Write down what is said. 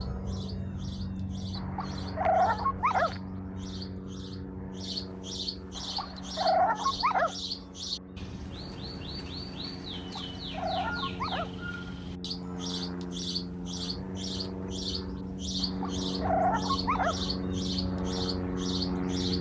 (no speech)